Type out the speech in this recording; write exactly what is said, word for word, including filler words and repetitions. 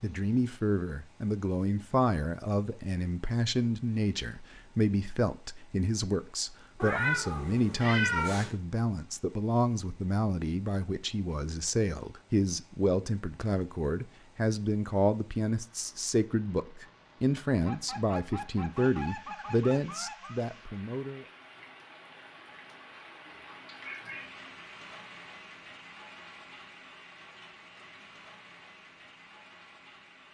The dreamy fervor and the glowing fire of an impassioned nature may be felt in his works, but also many times the lack of balance that belongs with the malady by which he was assailed. His well-tempered clavichord has been called the pianist's sacred book. In France, by fifteen thirty, the dance that promoter